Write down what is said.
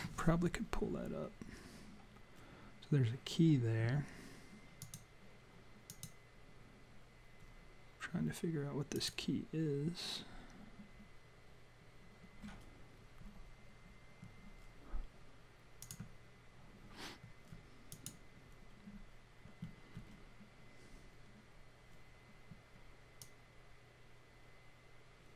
Probably could pull that up. So there's a key there. Trying to figure out what this key is.